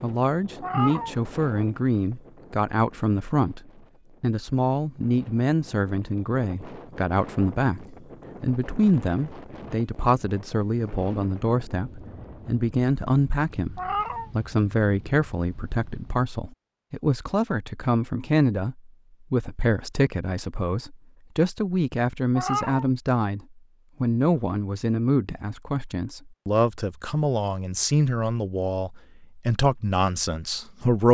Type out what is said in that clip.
A large, neat chauffeur in green got out from the front, and a small, neat manservant in gray got out from the back, and between them they deposited Sir Leopold on the doorstep and began to unpack him, like some very carefully protected parcel. It was clever to come from Canada, with a Paris ticket, I suppose, just a week after Mrs. Adams died, when no one was in a mood to ask questions. Loved to have come along and seen her on the wall and talk nonsense,